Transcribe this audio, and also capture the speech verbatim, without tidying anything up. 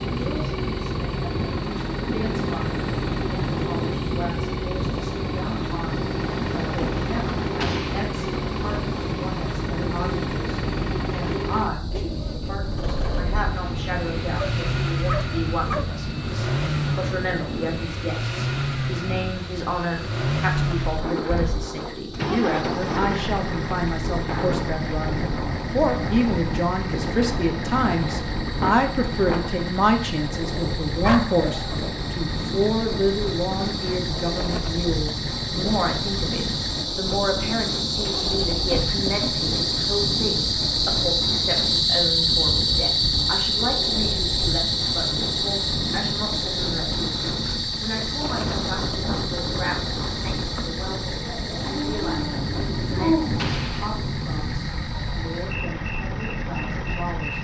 Det är inte så att eftersom vår tillväxt i skolan har eh, gått kraftigt, ett partnerskapet med values and are partners. I have not a shadow of doubt that he is one of the Water customers. But remember, we are his guests. His name, his honor, have to be vaulted as well as his safety. Hereafter, I shall confine myself to horseback riding. For, even if John is frisky at times, I prefer to take my chances with the one horse to four little long-eared government mules. The more I think of it, the more apparent it seemed to me that he had premeditated the whole thing, of course except his own horrible death. I should like to read his letters, but of course I shall not send them electronically. When I pull myself out of the outdoor grass and thanks to the welcome, I realize that the men, half the class, and the rest of the hundred thousand dollars